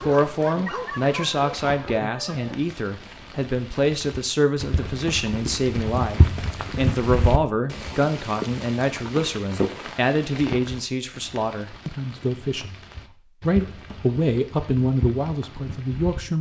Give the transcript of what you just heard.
Chloroform, nitrous oxide gas, and ether had been placed at the service of the physician in saving life, and the revolver, gun cotton, and nitroglycerin added to the agencies for slaughter. Sometimes go fishing. Right away up in one of the wildest parts of the Yorkshire